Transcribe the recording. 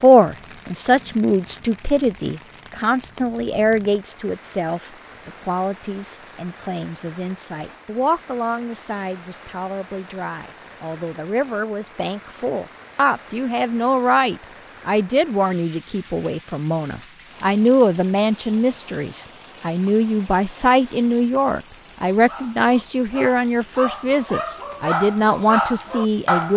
4. In such moods, stupidity constantly arrogates to itself the qualities and claims of insight. The walk along the side was tolerably dry, although the river was bank full. Stop, you have no right. I did warn you to keep away from Mona. I knew of the mansion mysteries. I knew you by sight in New York. I recognized you here on your first visit. I did not want to see a good